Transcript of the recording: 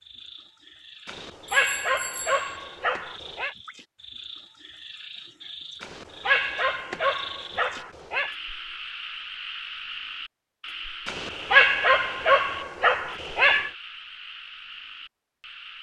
(no speech)